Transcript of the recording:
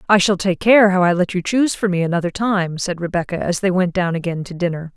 "I shall take care how I let you choose for me another time," said Rebecca as they went down again to dinner.